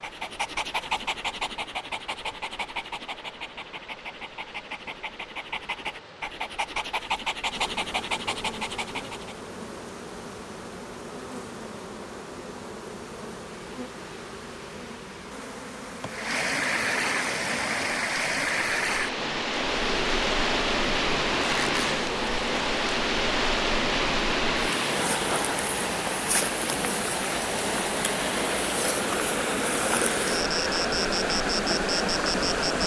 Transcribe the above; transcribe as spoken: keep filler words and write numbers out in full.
(no speech)